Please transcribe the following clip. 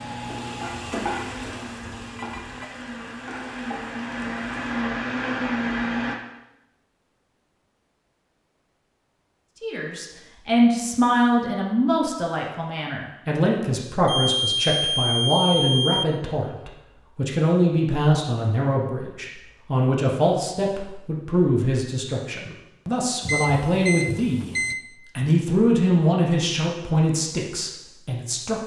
And smiled in a most delightful manner. At length his progress was checked by a wide and rapid torrent, which could only be passed on a narrow bridge, on which a false step would prove his destruction. Thus will I play with thee. And he threw at him one of his sharp-pointed sticks, and it struck